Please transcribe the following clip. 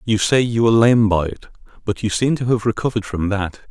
You say you were lame by it, but you seem to have recovered from that.